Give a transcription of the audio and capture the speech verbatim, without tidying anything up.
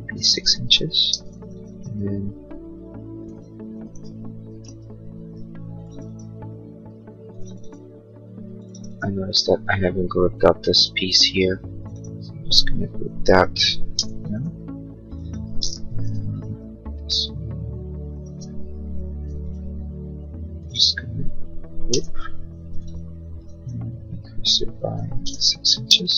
be six inches, and then I noticed that I haven't grouped up this piece here, so I'm just gonna group that now. This one. I'm just gonna group and increase it by six inches.